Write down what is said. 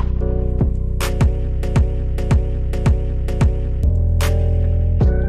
(no speech)